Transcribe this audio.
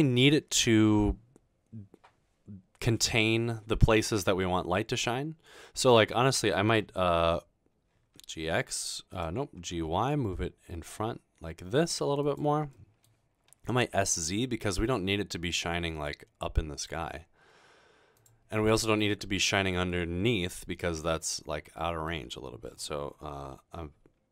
need it to contain the places that we want light to shine. So like honestly, I might GY, move it in front like this a little bit more. I might SZ because we don't need it to be shining like up in the sky. And we also don't need it to be shining underneath because that's like out of range a little bit. So